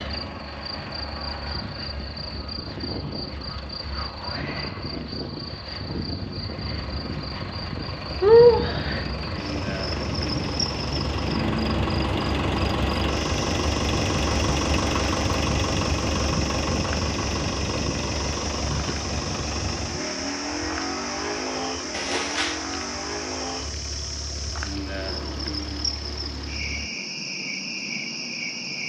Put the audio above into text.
(no speech)